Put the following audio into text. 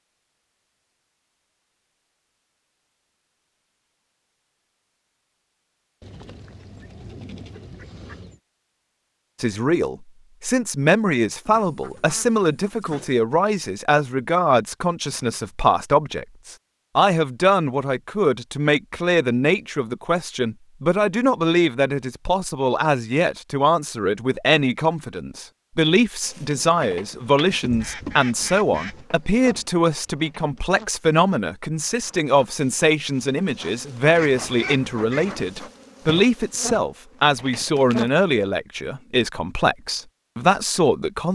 is real. Since memory is fallible, a similar difficulty arises as regards consciousness of past objects. I have done what I could to make clear the nature of the question, but I do not believe that it is possible as yet to answer it with any confidence. Beliefs, desires, volitions, and so on appeared to us to be complex phenomena consisting of sensations and images variously interrelated. Belief itself, as we saw in an earlier lecture, is complex. Of that sort that